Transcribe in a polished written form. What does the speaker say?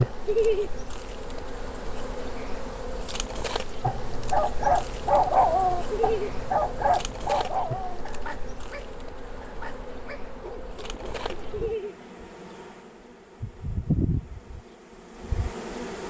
(no speech)